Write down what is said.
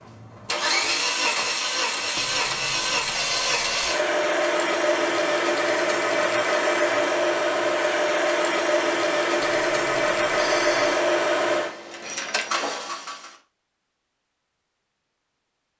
(no speech)